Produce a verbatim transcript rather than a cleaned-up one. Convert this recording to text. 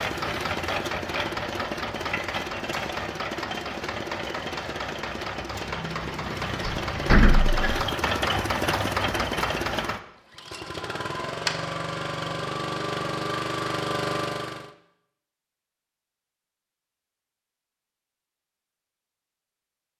(no speech)